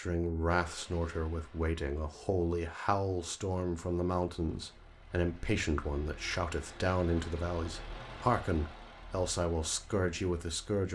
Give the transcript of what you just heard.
Wrath Snorter with waiting, a holy howl storm from the mountains, an impatient one that shouteth down into the valleys. Hearken, else I will scourge you with the scourge